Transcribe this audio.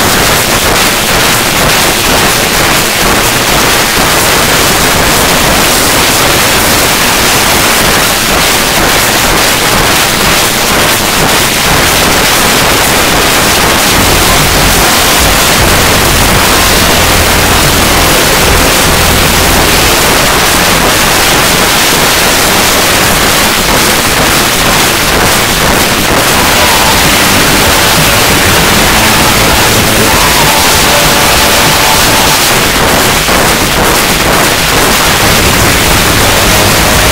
(no speech)